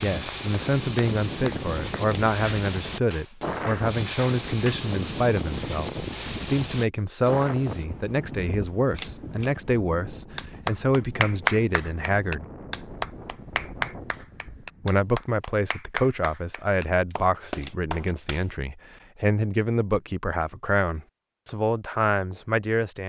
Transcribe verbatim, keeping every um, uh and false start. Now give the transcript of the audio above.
Yes, in the sense of being unfit for it, or of not having understood it, or of having shown his condition in spite of himself, seems to make him so uneasy that next day he is worse, and next day worse, and so he becomes jaded and haggard. When I booked my place at the coach office, I had had box seat written against the entry, and had given the bookkeeper half a crown. Of old times, my dearest Aunt.